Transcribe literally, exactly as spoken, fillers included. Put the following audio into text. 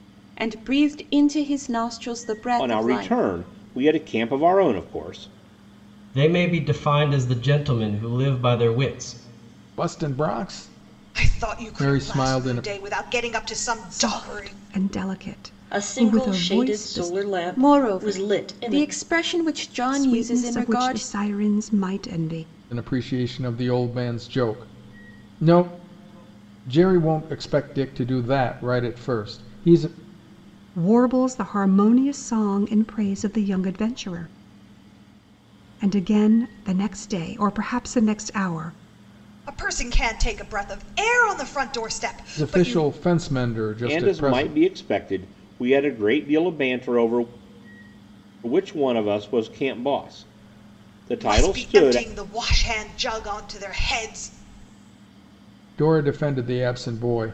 and breathed into his nostrils the breath of life. On our return, we had a camp of our own, of course. They may be defined as the gentlemen who live by their wits. Bustin' Bronx? I thought you couldn't last a day without getting up to some doggery. And delicate. A single shaded solar lamp Moreover, was lit. In the expression which John uses in regard to sirens might envy. An appreciation of the old man's joke. No, Jerry won't expect Dick to do that right at first. He's a... warbles the harmonious song in praise of the young adventurer. And again the next day, or perhaps the next hour. A person can't take a breath of air on the front doorstep. His official you... fence mender just And as present. Might be expected, we had a great deal of banter over which one of us was camp boss. The title Must be stood... emptying the wash hand jug onto their heads. Dora defended the absent boy.